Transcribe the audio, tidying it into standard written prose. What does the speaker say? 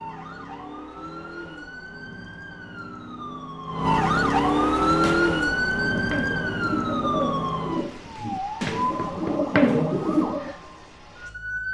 (no speech)